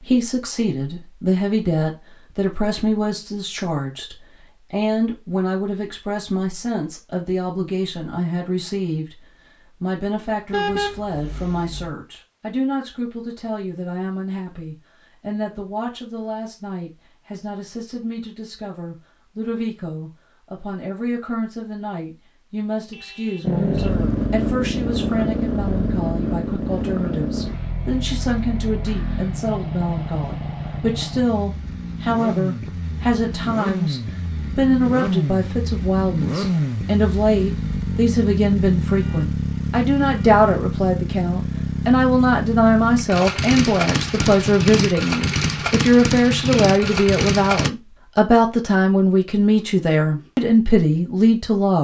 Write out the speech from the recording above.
He succeeded. The heavy debt that oppressed me was discharged; and, when I would have expressed my sense of the obligation I had received, my benefactor was fled from my search. I do not scruple to tell you that I am unhappy, and that the watch of the last night has not assisted me to discover Ludovico. Upon every occurrence of the night you must excuse my reserve." At first she was frantic and melancholy by quick alternatives; then she sunk into a deep and settled melancholy, which still, however, has at times been interrupted by fits of wildness, and of late these have again been frequent. "I do not doubt it," replied the Count, "and I will not deny myself and Blanche the pleasure of visiting you, if your affairs should allow you to be at La Vallée, about the time when we can meet you there. And pity lead to love.